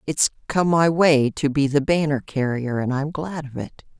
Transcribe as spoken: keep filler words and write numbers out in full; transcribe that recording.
It's come my way to be the banner carrier, and I'm glad of it.